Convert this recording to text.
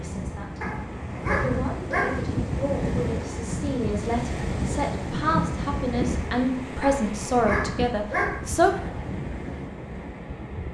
since that time. The one gift he brought with Cecilia's letter set past happiness and present sorrow together so